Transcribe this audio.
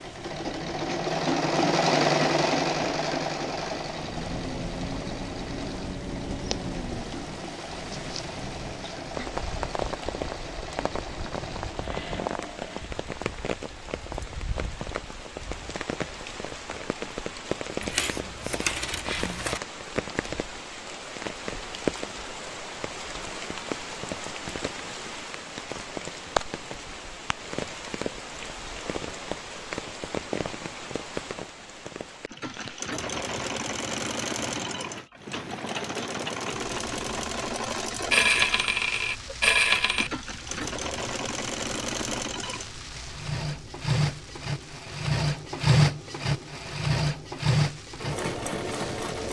(no speech)